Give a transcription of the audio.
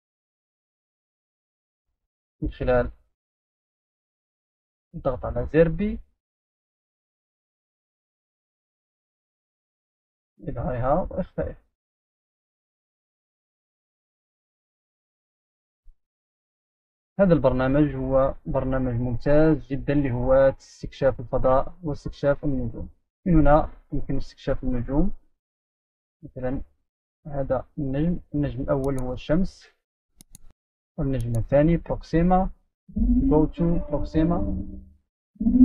من خلال الضغط على زر B إظهارها وإخفائها. هذا البرنامج هو برنامج ممتاز جدا لهواة استكشاف الفضاء واستكشاف النجوم. من هنا يمكن استكشاف النجوم. مثلا هذا النجم الأول هو الشمس، والنجم الثاني بروكسيما، Go to بروكسيما.